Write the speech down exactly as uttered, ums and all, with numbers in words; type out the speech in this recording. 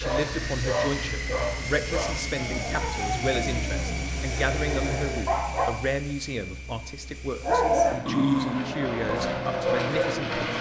She lived upon her jointure, recklessly spending capital as well as interest, and gathering under her roof a rare museum of artistic works, from jewels and curios up to magnificent pictures